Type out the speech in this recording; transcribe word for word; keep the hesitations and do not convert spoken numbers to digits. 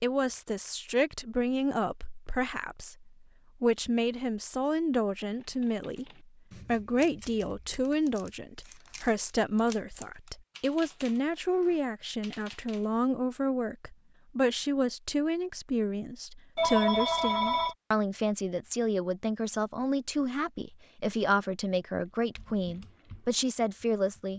It was this strict bringing up, perhaps, which made him so indulgent to Milly, a great deal too indulgent, her stepmother thought. It was the natural reaction after long overwork, but she was too inexperienced to understand it. Darling fancied that Celia would think herself only too happy if he offered to make her a great queen, but she said fearlessly,